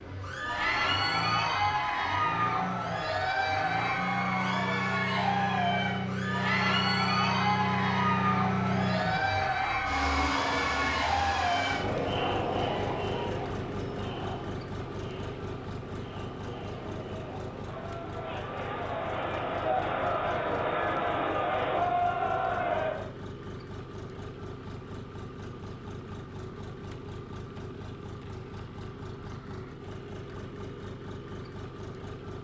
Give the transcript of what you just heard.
(no speech)